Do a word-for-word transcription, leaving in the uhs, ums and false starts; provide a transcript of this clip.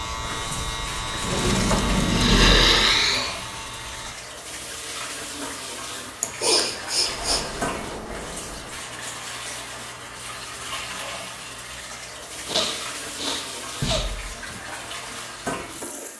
(no speech)